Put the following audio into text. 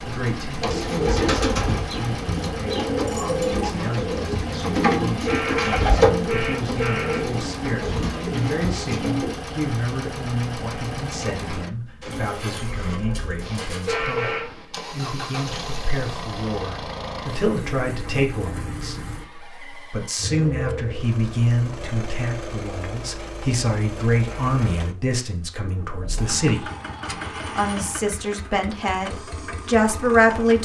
Great. Spirit. And very soon, he remembered only what had been said to him about his becoming a great and famous poet, and began to prepare for war. Attila tried to take Orleans, but soon after he began to attack the walls, he saw a great army at a distance coming towards the city. On his sister's bent head, Jasper rapidly